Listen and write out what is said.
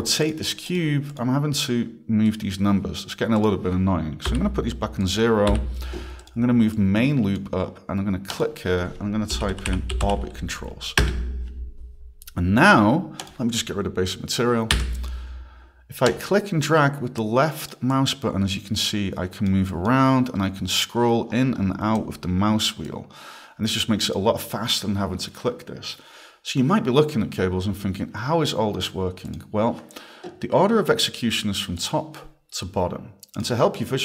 Take this cube, I'm having to move these numbers. It's getting a little bit annoying. So I'm going to put these back in 0. I'm going to move main loop up, and I'm going to click here, and I'm going to type in orbit controls. And now, let me just get rid of basic material. If I click and drag with the left mouse button, as you can see, I can move around and I can scroll in and out with the mouse wheel. And this just makes it a lot faster than having to click this. So you might be looking at cables and thinking, how is all this working? Well, the order of execution is from top to bottom. And to help you visualize